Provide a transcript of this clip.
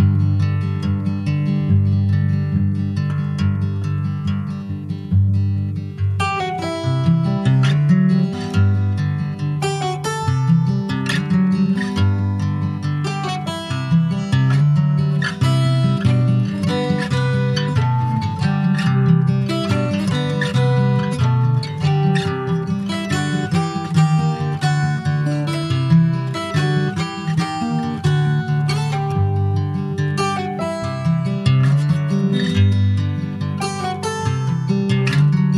(no speech)